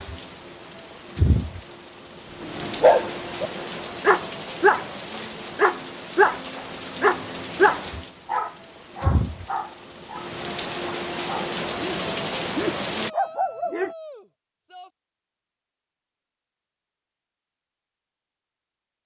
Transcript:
(no speech)